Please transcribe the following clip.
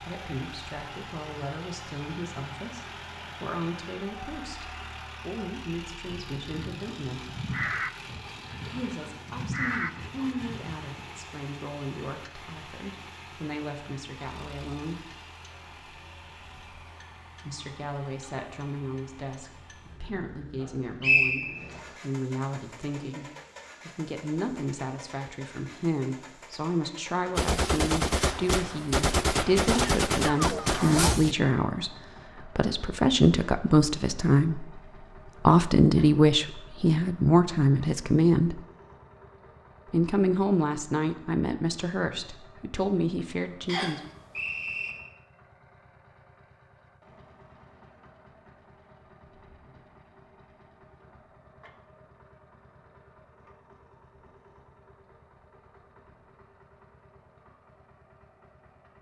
had been extracted while the letter was still in his office or on the table post, or in its transmission to Ventnor. "He is as obstinate as any old adder," exclaimed Roland York to Catherine when they left Mr. Galloway alone. Mr. Galloway sat drumming on his desk, apparently gazing at Roland, in reality thinking, "I can get nothing satisfactory from him, so I must try what I can do with you." Did what he could for them in his leisure hours, but his profession took up most of his time. Often did he wish he had more time at his command. "In coming home last night, I met Mr. Hurst, who told me he feared Jenkins.